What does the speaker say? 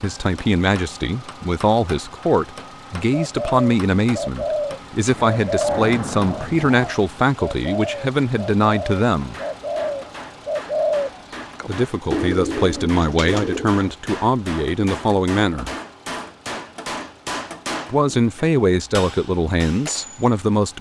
His Typean Majesty, with all his court, gazed upon me in amazement, as if I had displayed some preternatural faculty which heaven had denied to them. The difficulty thus placed in my way I determined to obviate in the following manner. It was in Feiwei's delicate little hands one of the most